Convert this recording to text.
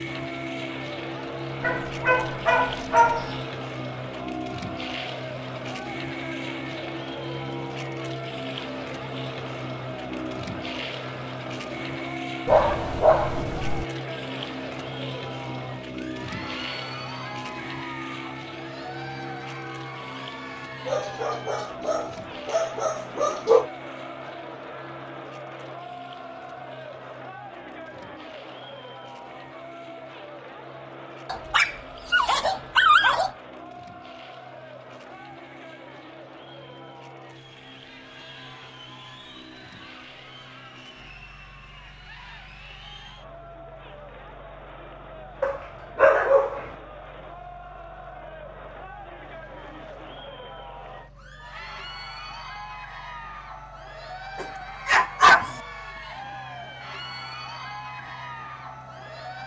(no speech)